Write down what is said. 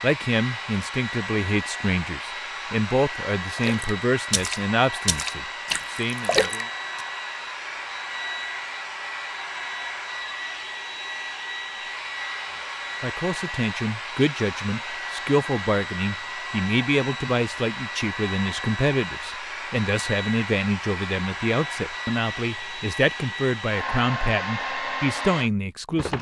Like him, he instinctively hates strangers, and both are the same perverseness and obstinacy, same as by close attention, good judgment, skillful bargaining, he may be able to buy slightly cheaper than his competitors, and thus have an advantage over them at the outset. Monopoly is that conferred by a crown patent bestowing the exclusive